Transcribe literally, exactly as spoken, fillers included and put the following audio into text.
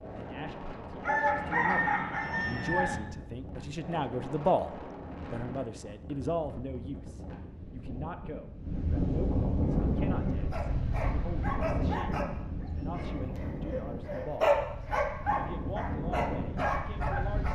And Ashley says to her mother, rejoicing to think that she should now go to the ball. But her mother said, it is all of no use. You cannot go. You have no clothes and cannot dance. You only dance the sheep. And off she went with her two daughters to the ball. When he had walked a long way, he came to a large